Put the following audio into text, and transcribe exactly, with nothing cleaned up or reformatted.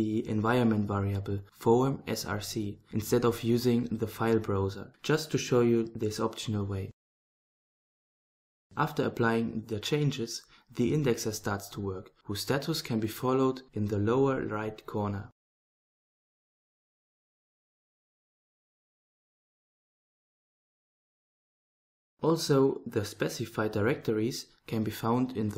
the environment variable forum S R C instead of using the file browser, just to show you this optional way. After applying the changes, the indexer starts to work, whose status can be followed in the lower right corner. Also, the specified directories can be found in the